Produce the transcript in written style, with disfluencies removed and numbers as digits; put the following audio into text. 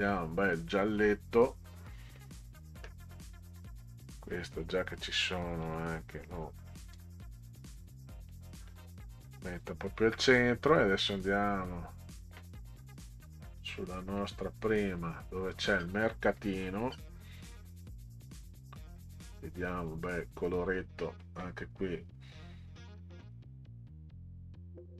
Beh, gialletto. Questo già che ci sono anche lo metto proprio al centro. E adesso andiamo sulla nostra prima, dove c'è il mercatino. Vediamo, beh, coloretto anche qui